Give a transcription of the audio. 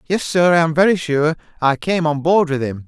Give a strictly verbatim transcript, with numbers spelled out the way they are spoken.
Yes, sir, I am very sure I came on board with him.